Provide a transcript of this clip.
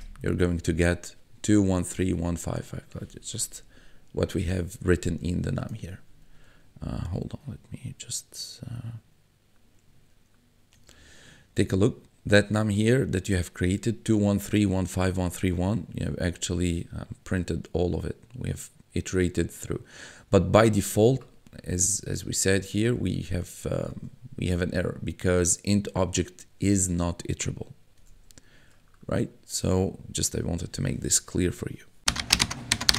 you're going to get 213155. It's just what we have written in the num here. Hold on, let me just take a look. That num here that you have created, 2131531, you have actually printed all of it. We have iterated through, but by default, as we said here, we have an error because int object is not iterable, right? So just I wanted to make this clear for you.